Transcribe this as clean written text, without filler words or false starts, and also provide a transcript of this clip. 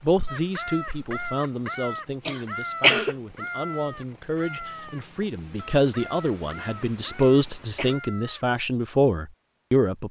Both these two people found themselves thinking in this fashion with an unwonted courage and freedom because the other one had been disposed to think in this fashion before. Europe